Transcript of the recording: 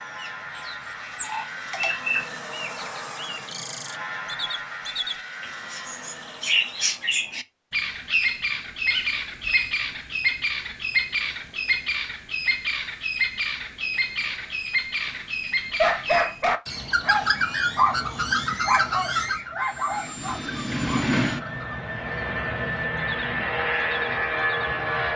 (no speech)